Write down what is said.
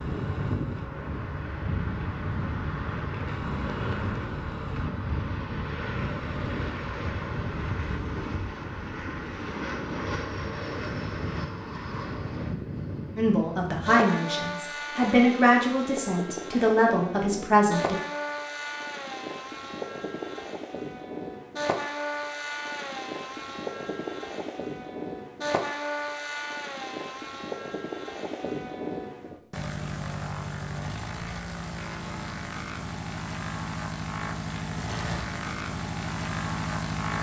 Symbol of the high mansions had been a gradual descent to the level of his present.